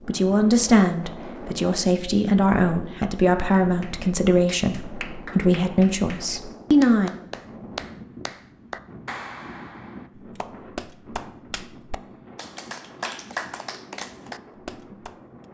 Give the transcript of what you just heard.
but you will understand that your safety and our own had to be our paramount consideration, and we had no choice. 9.